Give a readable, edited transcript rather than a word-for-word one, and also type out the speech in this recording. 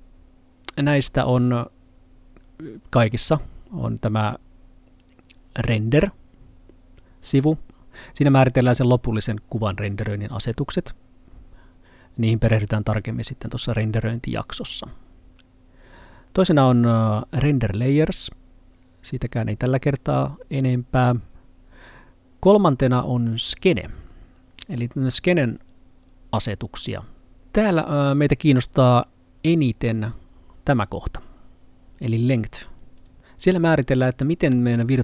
näistä on kaikissa on tämä render-sivu. Siinä määritellään sen lopullisen kuvan renderöinnin asetukset. Niihin perehdytään tarkemmin sitten tuossa renderöintijaksossa. Toisena on render layers. Siitäkään ei tällä kertaa enempää. Kolmantena on skene, eli skenen asetuksia. Täällä meitä kiinnostaa eniten tämä kohta, eli length. Siellä määritellään, että miten meidän